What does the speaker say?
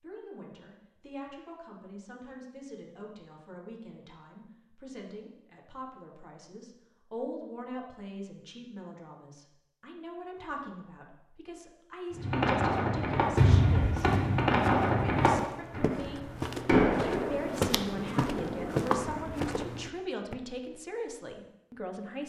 During the winter, theatrical companies sometimes visited Oakdale for a week at a time, presenting, at popular prices, old worn-out plays and cheap melodramas. I know what I'm talking about, because I used to be just as ridiculous as she is. Maybe a secret would be, I can't bear to see you unhappy again over someone who's too trivial to be taken seriously. Girls in high